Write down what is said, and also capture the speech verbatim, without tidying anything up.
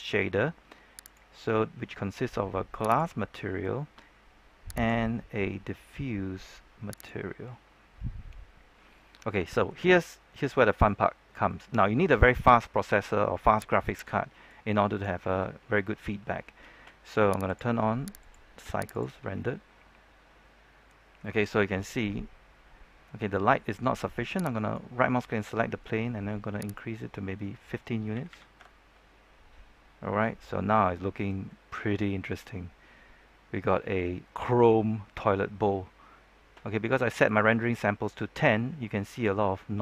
shader, so which consists of a glass material and a diffuse material. Okay, so here's here's where the fun part comes. Now you need a very fast processor or fast graphics card in order to have a very good feedback. So I'm going to turn on cycles rendered. Okay, so you can see, okay, the light is not sufficient. I'm going to right mouse click and select the plane, and then I'm going to increase it to maybe fifteen units. Alright, so now it's looking pretty interesting. We got a chrome toilet bowl. Okay, because I set my rendering samples to ten, you can see a lot of